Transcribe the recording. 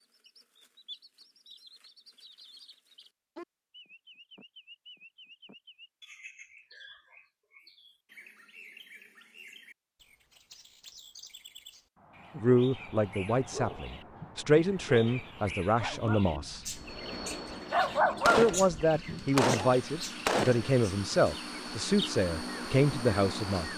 Grew like the white sapling, straight and trim as the rash on the moss. Whether it was that he was invited, or that he came of himself, the soothsayer came to the house of Malcolm.